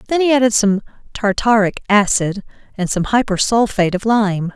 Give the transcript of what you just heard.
Then he added some tartaric acid and some hypersulfate of lime.